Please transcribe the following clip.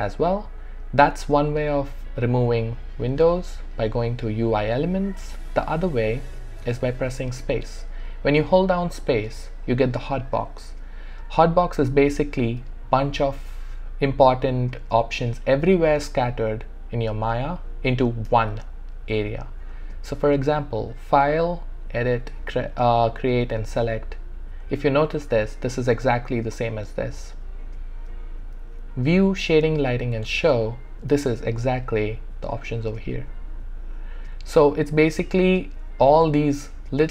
as well. That's one way of removing windows, by going to UI elements. The other way is by pressing space. When you hold down space, you get the hotbox. Hotbox is basically a bunch of important options everywhere scattered in your Maya into one area. So for example, file, edit, create and select. If you notice this is exactly the same as this. View, shading, lighting and show, this is exactly the options over here. So it's basically all these